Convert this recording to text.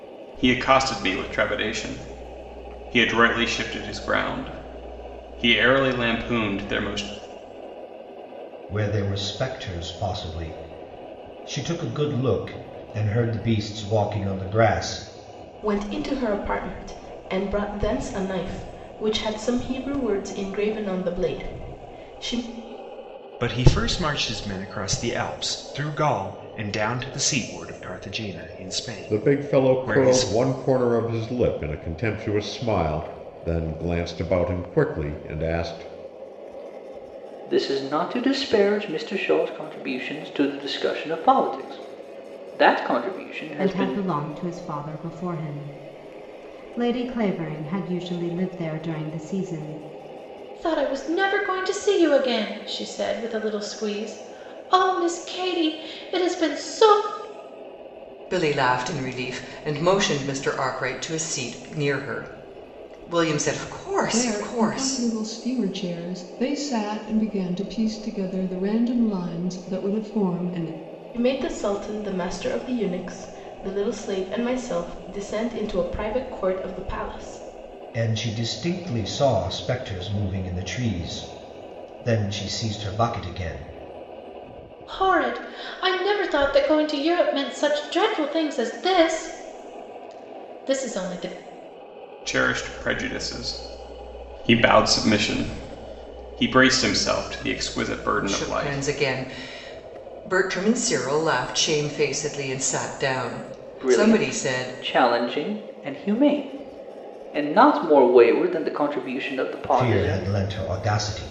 He accosted me with trepidation. He adroitly shifted his ground. He airily lampooned their most... Where there were spectres, possibly. She took a good look and heard the beasts walking on the grass. Went into her apartment and brought thence a knife, which had some Hebrew words engraven on the blade. But he first marched his men across the Alps, through Gaul, and down to the seaboard of Carthagena in Spain. The big fellow curled one corner of his lip in a contemptuous smile, then glanced about him quickly and asked, "This is not to disparage Mr. Shaw's contributions to the discussion of politics. That contribution had belonged to his father before him. Lady Clavering had usually lived there during the season. Thought I was never going to see you again," she said with a little squeeze. "Oh, Miss Katie, it has been so..." Billy laughed in relief and motioned Mr. Arkwright to a seat near her. William said, "Of course, of course." There, in little steamer chairs, they sat and began to piece together the random lines that would have formed an... We made the Sultan, the master of the eunuchs, the little slave, and myself descend into a private court of the palace. And she distinctly saw spectres moving in the trees. Then she seized her bucket again. "Horrid! I never thought that going to Europe meant such dreadful things as this. This is only the cherished prejudices." He bowed submission. He braced himself to the exquisite burden of life. Shook hands again. Bertram and Cyril laughed shamefacedly and sat down. Brilliant, somebody said, "Challenging and humane, and not more wayward than the contribution of the Padre." Fear had lent her audacity.